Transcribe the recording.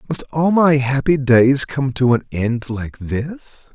Must all my happy days come to an end like this?